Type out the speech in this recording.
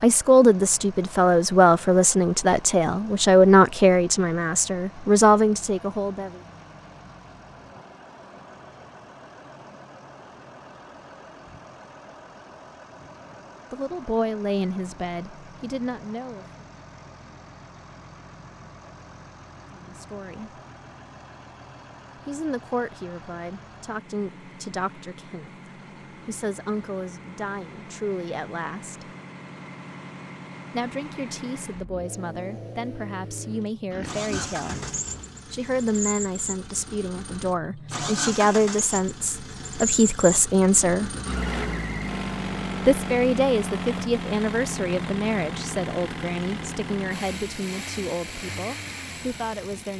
I scolded the stupid fellows well for listening to that tale, which I would not carry to my master, resolving to take a whole bevy. The little boy lay in his bed. He did not know the story. "He's in the court," he replied, talking to Dr. Kenneth. "He says Uncle is dying, truly, at last." "Now drink your tea," said the boy's mother. "Then perhaps you may hear a fairy tale." She heard the men I sent disputing at the door, and she gathered the sense of Heathcliff's answer. "This very day is the 50th anniversary of the marriage," said old Granny, sticking her head between the two old people, who thought it was their